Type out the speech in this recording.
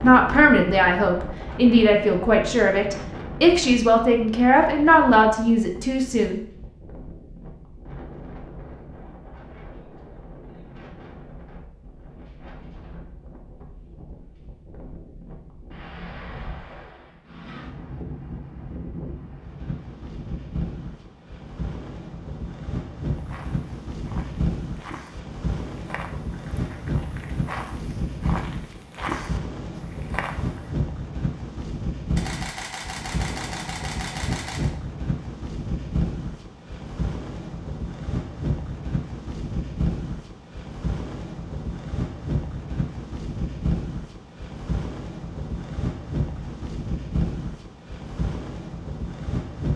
Not permanently, I hope. Indeed, I feel quite sure of it. If she's well taken care of and not allowed to use it too soon.